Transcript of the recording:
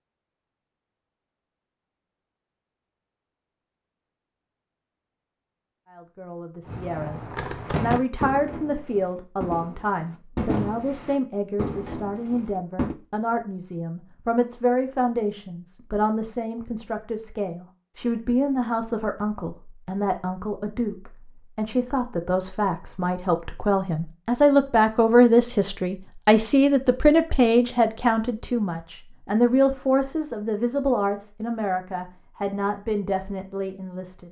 Wild girl of the Sierras, and I retired from the field a long time. But now this same Eggers is starting in Denver an art museum from its very foundations, but on the same constructive scale. She would be in the house of her uncle, and that uncle a duke, and she thought that those facts might help to quell him. As I look back over this history, I see that the printed page had counted too much, and the real forces of the visible arts in America had not been definitely enlisted.